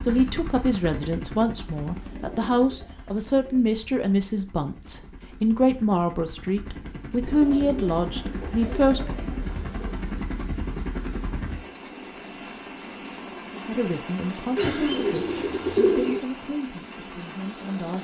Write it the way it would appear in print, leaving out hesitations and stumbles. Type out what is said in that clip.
So he took up his residence once more at the house of a certain Mr. and Mrs. Bunce, in Great Marlborough Street, with whom he had lodged when he first had arisen, in consequence of which there had been an acquaintance between him and our